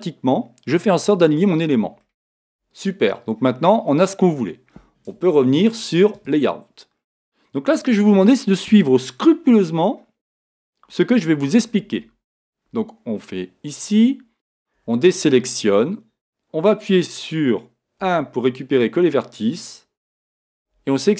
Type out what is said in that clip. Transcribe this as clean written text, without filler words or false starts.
automatiquement, je fais en sorte d'aligner mon élément. Super, donc maintenant, on a ce qu'on voulait. On peut revenir sur Layout. Donc là, ce que je vais vous demander, c'est de suivre scrupuleusement ce que je vais vous expliquer. Donc, on fait ici, on désélectionne, on va appuyer sur 1 pour récupérer que les vertices, et on sélectionne